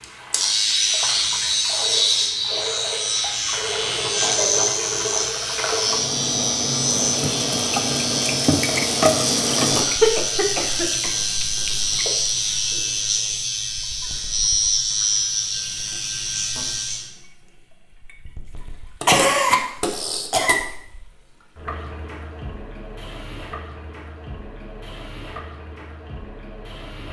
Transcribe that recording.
(no speech)